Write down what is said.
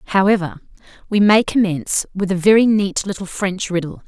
However, we may commence with a very neat little French riddle.